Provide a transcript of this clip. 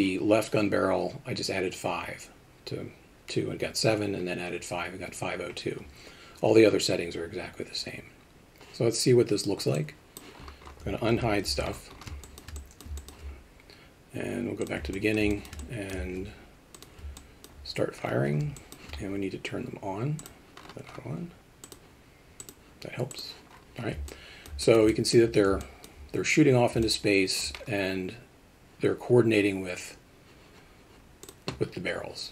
the left gun barrel, I just added 5 to 2 and got 7, and then added 5 and got 502. All the other settings are exactly the same. So let's see what this looks like. I'm going to unhide stuff. And we'll go back to the beginning and start firing. And we need to turn them on. That helps. All right. So you can see that they're shooting off into space and they're coordinating with the barrels.